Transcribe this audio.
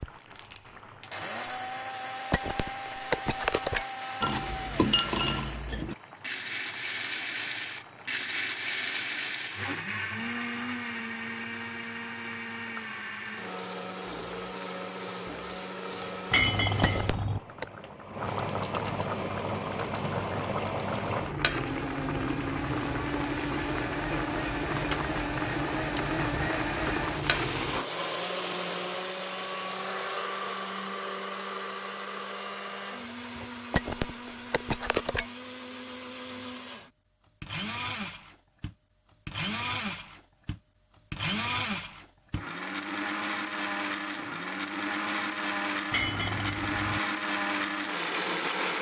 (no speech)